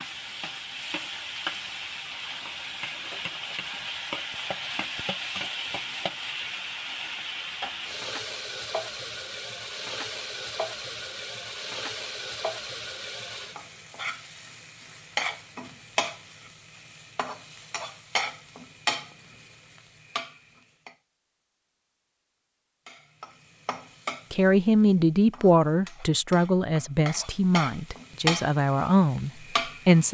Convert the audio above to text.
Carry him into deep water to struggle as best he might, of our own, and